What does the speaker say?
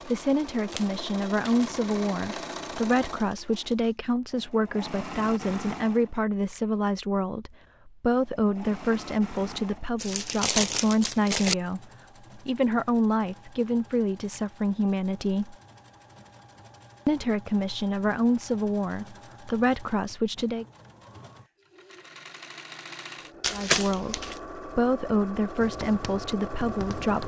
the Sanitary Commission of our own Civil War, the Red Cross which today counts its workers by thousands in every part of the civilized world, both owed their first impulse to the pebbles dropped by Florence Nightingale, even her own life given freely to suffering humanity. The Sanitary Commission of our own Civil War, the Red Cross which today counts its world, both owed their first impulse to the pebbles dropped